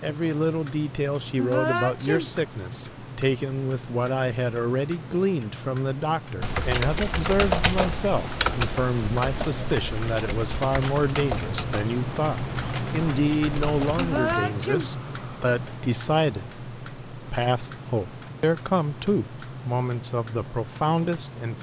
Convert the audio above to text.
every little detail she wrote about your sickness, taken with what I had already gleaned from the doctor, and have observed myself, confirmed my suspicion that it was far more dangerous than you thought. Indeed, no longer dangerous, but decided, past hope. There come, too, moments of the profoundest and